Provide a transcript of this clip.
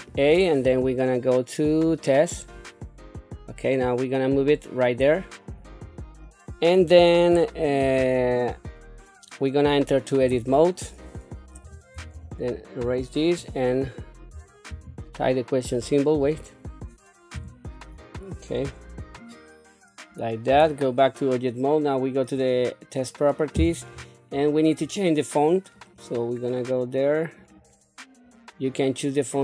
A, and then we're gonna go to test. Okay, now we're gonna move it right there, and then we're gonna enter to edit mode, then erase this and type the question symbol. Wait, okay, like that. Go back to object mode. Now we go to the test properties, and we need to change the font, so we're gonna go there. You can choose the font